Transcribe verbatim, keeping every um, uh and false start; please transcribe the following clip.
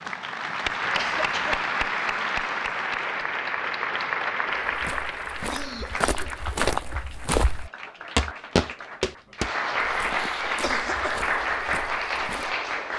(no speech)